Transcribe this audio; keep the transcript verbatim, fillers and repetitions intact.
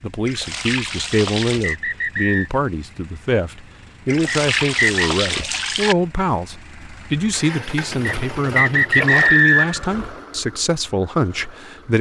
The police accused the stablemen of being parties to the theft, in which I think they were right. We're old pals. Did you see the piece in the paper about him kidnapping me last time? Successful hunch that